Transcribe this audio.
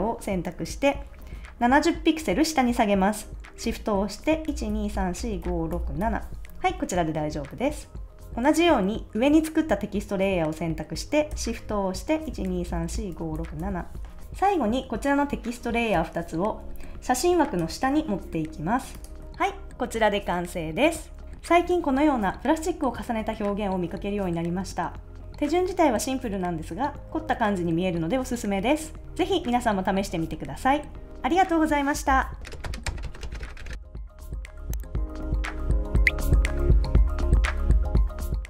を選択して70ピクセル下に下げます。シフトを押して1234567、はい、こちらで大丈夫です。同じように上に作ったテキストレイヤーを選択してシフトを押して1234567、最後にこちらのテキストレイヤー2つを写真枠の下に持っていきます。はい、こちらで完成です。最近このようなプラスチックを重ねた表現を見かけるようになりました。手順自体はシンプルなんですが、凝った感じに見えるのでおすすめです。ぜひ皆さんも試してみてください。ありがとうございました。